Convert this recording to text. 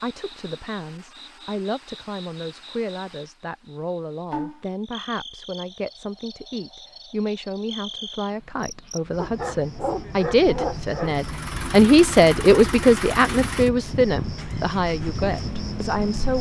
I took to the pans. I love to climb on those queer ladders that roll along. Then perhaps when I get something to eat, you may show me how to fly a kite over the Hudson. I did, said Ned. And he said it was because the atmosphere was thinner the higher you get. As I am so